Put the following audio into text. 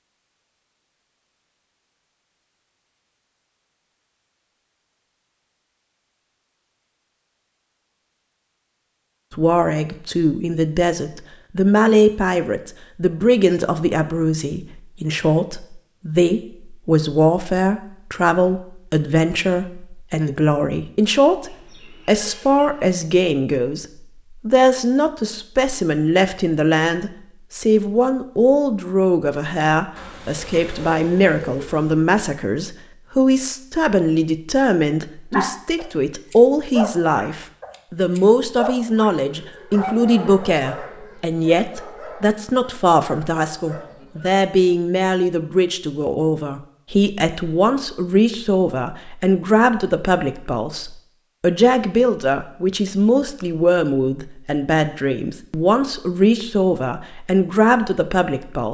Tuareg, too, in the desert, the Malay pirate, the brigand of the Abruzzi. In short, "the" was warfare, travel, adventure, and glory. In short, as far as game goes, there's not a specimen left in the land, save one old rogue of a hare, escaped by miracle from the massacres, who is stubbornly determined to stick to it all his life. The most of his knowledge included Beaucaire, and yet that's not far from Tarascon, there being merely the bridge to go over. He at once reached over and grabbed the public pulse. A jag builder, which is mostly wormwood and bad dreams, once reached over and grabbed the public pulse.